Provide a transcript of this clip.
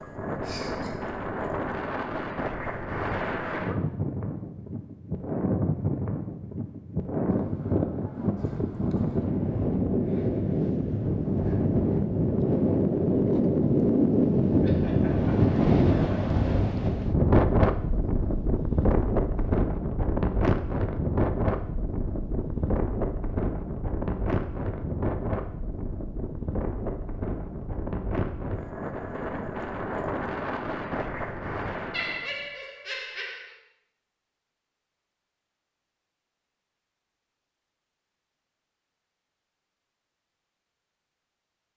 (no speech)